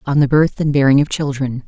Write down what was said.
on the birth and bearing of children.